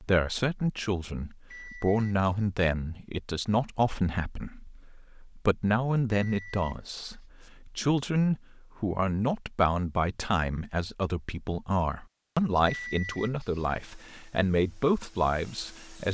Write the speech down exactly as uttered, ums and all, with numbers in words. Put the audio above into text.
There are certain children born now and then. It does not often happen, but now and then it does. Children who are not bound by time as other people are. One life into another life, and made both lives as